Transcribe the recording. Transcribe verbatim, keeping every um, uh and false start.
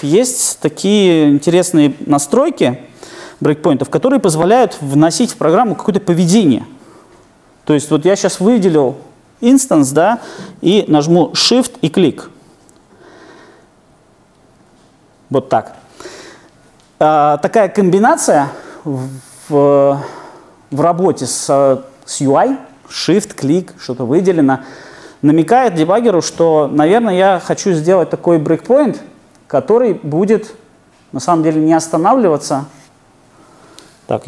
Есть такие интересные настройки брейкпоинтов, которые позволяют вносить в программу какое-то поведение. То есть вот я сейчас выделил инстанс, да, и нажму Shift и клик. Вот так. А, такая комбинация в, в, в работе с, с ю ай, Shift, клик, что-то выделено, намекает дебаггеру, что, наверное, я хочу сделать такой брейкпоинт, который будет на самом деле не останавливаться. Так,